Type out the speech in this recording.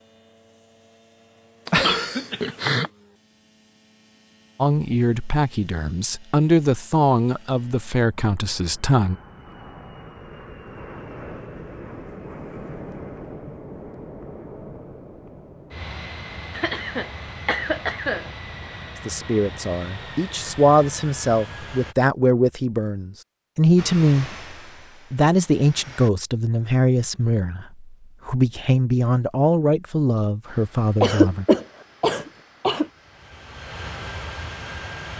Long-eared pachyderms under the thong of the fair countess's tongue. The spirits are. Each swathes himself with that wherewith he burns. And he to me, that is the ancient ghost of the Nepharious Myrrha, who became beyond all rightful love her father's lover.